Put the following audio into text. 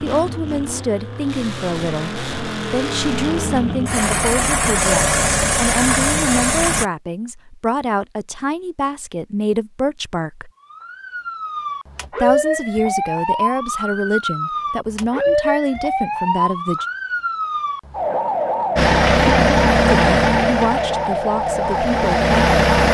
The old woman stood, thinking for a little. Then she drew something from the folds of her dress, and undoing a number of wrappings, brought out a tiny basket made of birch bark. Thousands of years ago, the Arabs had a religion that was not entirely different from that of the Jews. He watched the flocks of the people